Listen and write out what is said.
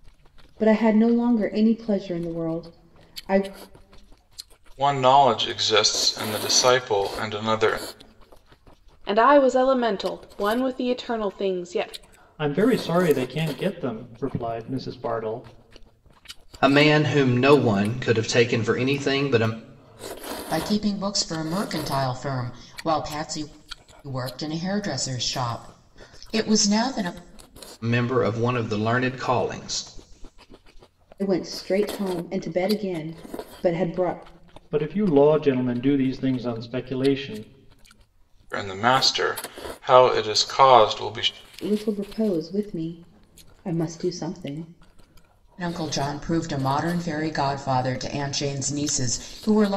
But I had no longer any pleasure in the world. One knowledge exists in the disciple and another. And I was elemental, one with the eternal things, yet... I'm very sorry they can't get them, replied Mrs. Bartle. A man whom no one could have taken for anything but a... By keeping books for a mercantile firm, while Patsy worked in a hairdresser's shop. It was now that a member of one of the learned callings. I went straight home and to bed again, But if you law gentlemen do these things on speculation, and the master, how it is caused will be... Little repose with me. I must do something. Uncle John proved a modern fairy godfather to Aunt Jane's nieces, who were